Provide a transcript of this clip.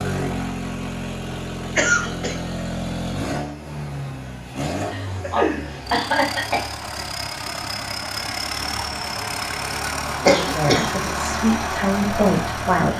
Sweet tiny boat, wild